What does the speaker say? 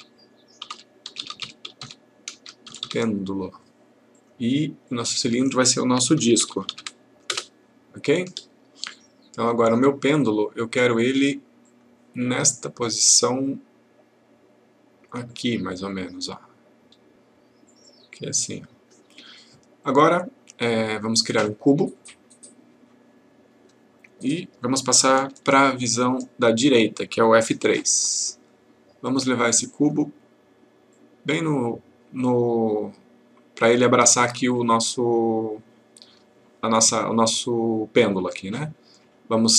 pêndulo. E o nosso cilindro vai ser o nosso disco. Ok? Então agora o meu pêndulo, eu quero ele nesta posição aqui, mais ou menos. Ó. Aqui assim. Agora, vamos criar um cubo. E vamos passar para a visão da direita, que é o F3. Vamos levar esse cubo bem para ele abraçar aqui o nosso pêndulo aqui, né? Vamos